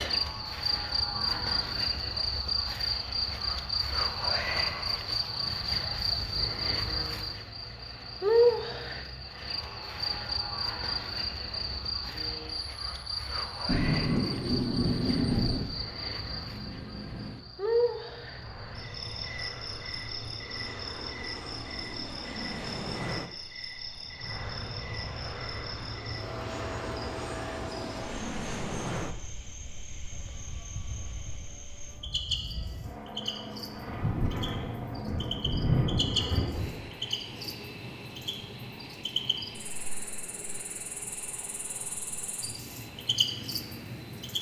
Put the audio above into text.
(no speech)